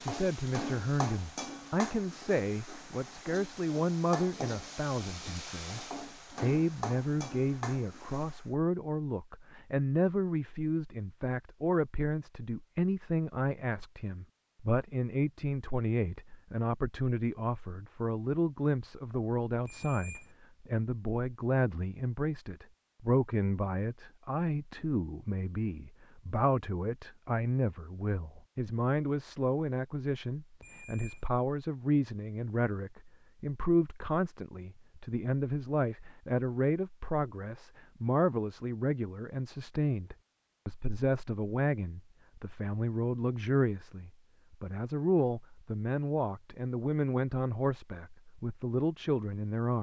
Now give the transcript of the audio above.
She said to Mr. Herndon, "I can say what scarcely one mother in 1,000 can say. Abe never gave me a cross word or look, and never refused in fact or appearance to do anything I asked him." But in 1828 an opportunity offered for a little glimpse of the world outside, and the boy gladly embraced it. Broken by it I, too, may be. Bow to it I never will. His mind was slow in acquisition, and his powers of reasoning and rhetoric improved constantly to the end of his life at a rate of progress marvelously regular and sustained. He was possessed of a wagon. The family rode luxuriously, but as a rule the men walked and the women went on horseback with the little children in their arms.